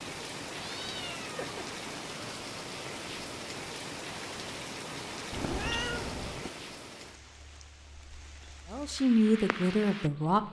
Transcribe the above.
Well, she knew the glitter of the rock